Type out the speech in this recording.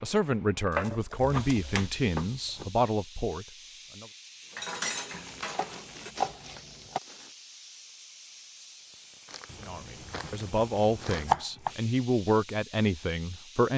A servant returned with corned beef in tins, a bottle of port, another... There's above all things, and he will work at anything, for